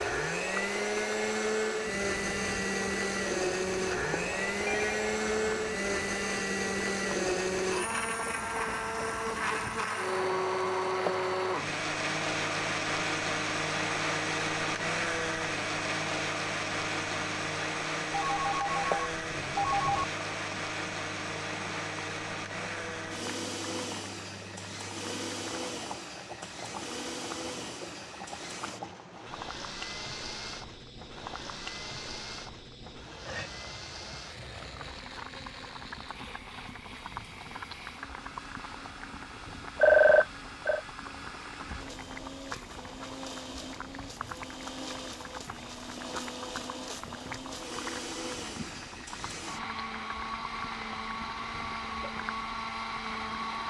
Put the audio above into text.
(no speech)